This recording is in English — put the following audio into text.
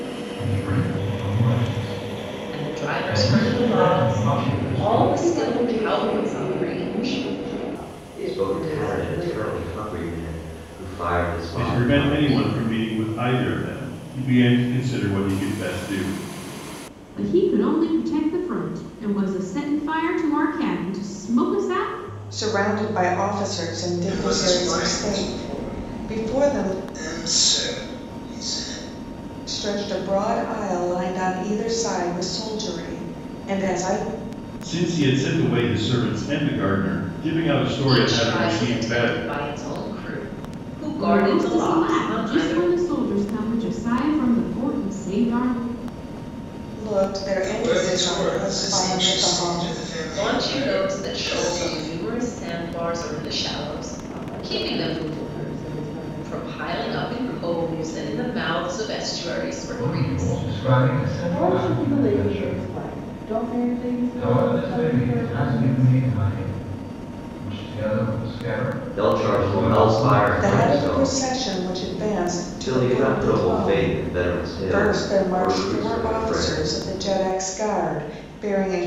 And the driver's friendly laws, all bestowed cowboys on the range. He spoke intelligent, fairly hungry men who fired his father. To prevent anyone from meeting with either of them, he began to consider what he could best do. But he could only protect the front, and was a setting fire to our cabin to smoke us out. Surrounded by officers and dignitaries of state, before them stretched a broad aisle lined on either side with soldiery, and since he had sent away his servants and the gardener, giving out a story of having received battle by its own crew, who guarded the locks just when the soldiers come with Josiah from the fort and saved our looked their emphasis on the hall. Don't you notice that shoals of numerous sandbars over the shallows, keeping them from piling up in coves and in the mouths of estuaries for creeks? Don't marry things. They'll charge for Hell's fire. The head of the procession which advanced till they got notable faith in Veterans Hill. First there marched 4 officers of the Jet X Guard, bearing a